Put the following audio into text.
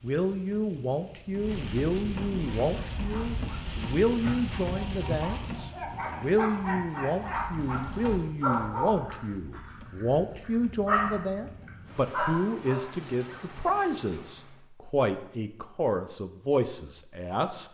Will you, won't you, will you, won't you? Will you join the dance? Will you, won't you, will you, won't you? Won't you join the dance? But who is to give the prizes? Quite a chorus of voices asked.